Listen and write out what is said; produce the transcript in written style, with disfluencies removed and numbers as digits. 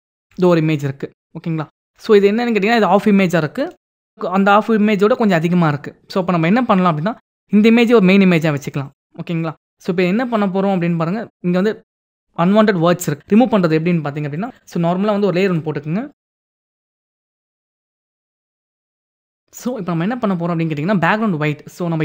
இது ஒரு இமேஜ் இருக்குது. ஓகேங்களா? ஸோ இது என்னென்னு கேட்டிங்கன்னா, இது ஆஃப் இமேஜாக இருக்குது. அந்த ஆஃப் இமேஜோட கொஞ்சம் அதிகமாக இருக்குது. ஸோ அப்போ நம்ம என்ன பண்ணலாம் அப்படின்னா, இந்த இமேஜை ஒரு மெயின் இமேஜாக வச்சுக்கலாம். ஓகேங்களா? ஸோ இப்போ என்ன பண்ண போகிறோம் அப்படின்னு பாருங்கள். இங்கே வந்து அன்வான்ட் வேர்ட்ஸ் இருக்குது. ரிமூவ் பண்ணுறது எப்படின்னு பார்த்தீங்க அப்படின்னா, ஸோ நார்மலாக வந்து ஒரு லேயர் ஒன்று போட்டுக்குங்க. ஸோ இப்போ நம்ம என்ன பண்ண போகிறோம் அப்படின்னு கேட்டிங்கன்னா, பேக்ரவுண்ட் ஒயிட். ஸோ நம்ம